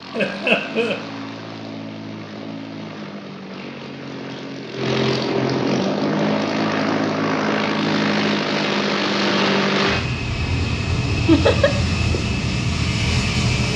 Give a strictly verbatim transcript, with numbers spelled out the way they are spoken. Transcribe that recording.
(no speech)